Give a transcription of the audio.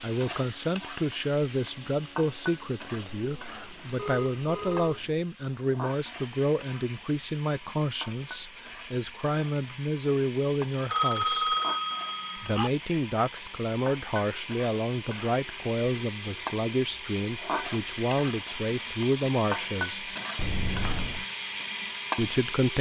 I will consent to share this dreadful secret with you, but I will not allow shame and remorse to grow and increase in my conscience, as crime and misery will in your house." The mating ducks clamored harshly along the bright coils of the sluggish stream which wound its way through the marshes, which had contained